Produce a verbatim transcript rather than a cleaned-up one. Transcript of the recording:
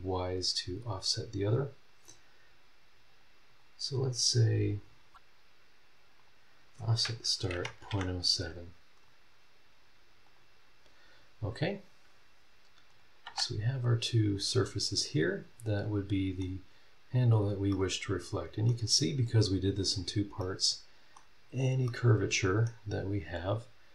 y's to offset the other. So let's say offset the start zero point zero seven. Okay, so we have our two surfaces here. That would be the handle that we wish to reflect. And you can see, because we did this in two parts, any curvature that we have